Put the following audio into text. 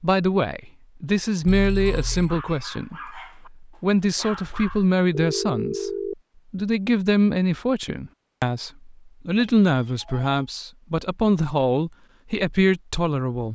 By the way, this is merely a simple question. When these sort of people marry their sons, do they give them any fortune? Yes, a little nervous perhaps, but upon the whole, he appeared tolerable.